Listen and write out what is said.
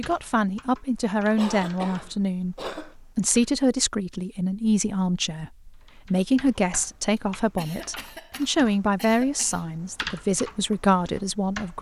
She got Fanny up into her own den one afternoon and seated her discreetly in an easy armchair, making her guest take off her bonnet and showing by various signs that the visit was regarded as one of